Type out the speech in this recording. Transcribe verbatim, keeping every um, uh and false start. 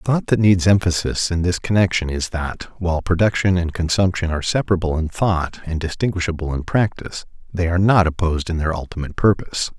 thought that needs emphasis in this connection is that, while production and consumption are separable in thought and distinguishable in practice, they are not opposed in their ultimate purpose.